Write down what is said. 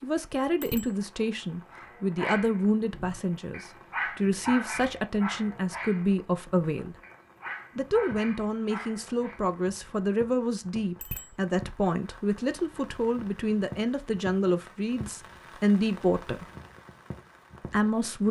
He was carried into the station with the other wounded passengers to receive such attention as could be of avail. The two went on making slow progress, for the river was deep at that point, with little foothold between the end of the jungle of reeds and deep water. Amos would